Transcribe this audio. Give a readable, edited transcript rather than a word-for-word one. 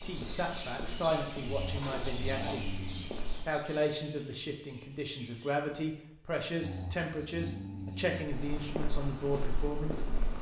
She sat back, silently watching my busy activities. Calculations of the shifting conditions of gravity, pressures, temperatures, a checking of the instruments on the board before me.